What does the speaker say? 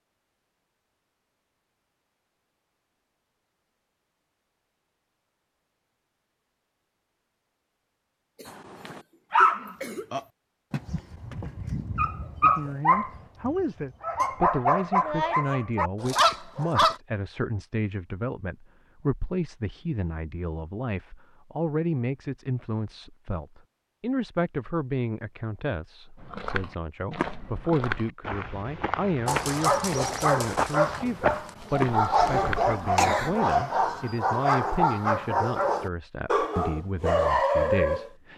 How is it that the rising Christian ideal, which must, at a certain stage of development, replace the heathen ideal of life, already makes its influence felt? In respect of her being a countess, said Sancho, before the Duke could reply, I am for your highness willing to receive her. But in respect of her being a duenna, it is my opinion you should not stir a step. Indeed, within the last few days,